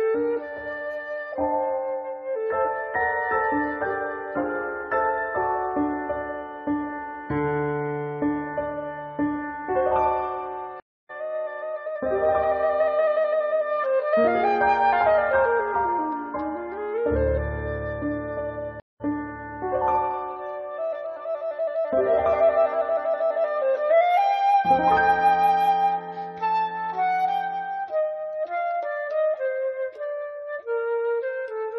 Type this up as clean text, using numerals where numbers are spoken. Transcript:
(no speech)